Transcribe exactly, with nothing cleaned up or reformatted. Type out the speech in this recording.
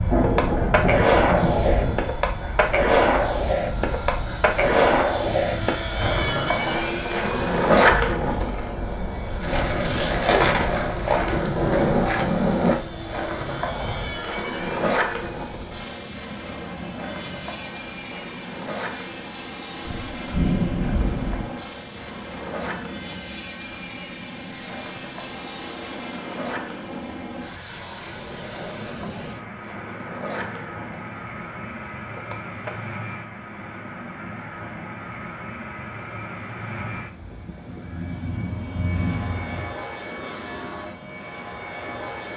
(no speech)